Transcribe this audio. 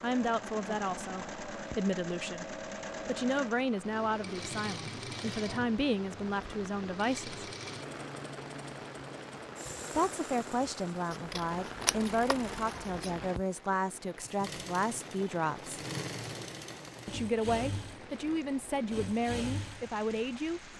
I am doubtful of that also, admitted Lucian. But you know Vrain is now out of the asylum, and for the time being has been left to his own devices. That's a fair question, Blount replied, inverting a cocktail jug over his glass to extract the last few drops. Did you get away? That you even said you would marry me if I would aid you?